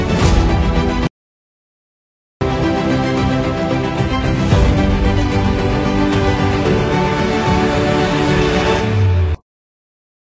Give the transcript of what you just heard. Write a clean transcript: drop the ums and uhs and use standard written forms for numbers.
(no speech)